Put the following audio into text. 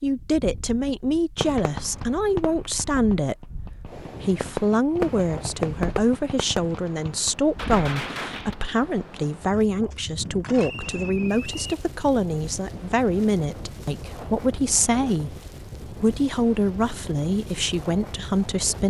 You did it to make me jealous, and I won't stand it." He flung the words to her over his shoulder and then stalked on, apparently very anxious to walk to the remotest of the colonies that very minute. What would he say? Would he hold her roughly if she went to Hunter Spinner?